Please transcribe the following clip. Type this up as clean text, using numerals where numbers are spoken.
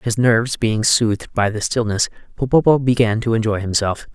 His nerves being soothed by the stillness, Popopo began to enjoy himself.